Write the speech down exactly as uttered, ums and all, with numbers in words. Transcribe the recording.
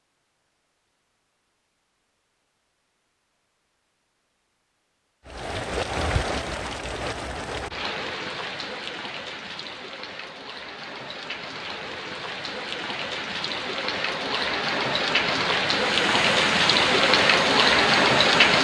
(no speech)